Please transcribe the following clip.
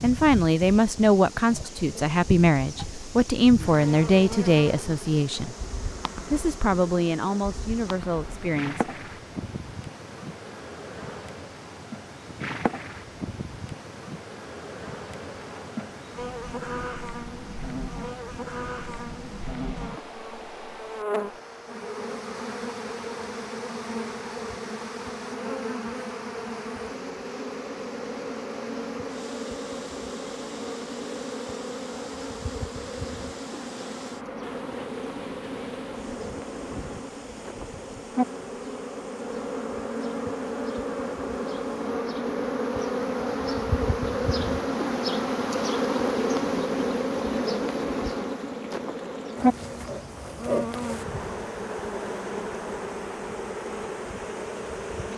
And finally, they must know what constitutes a happy marriage, what to aim for in their day-to-day association. This is probably an almost universal experience.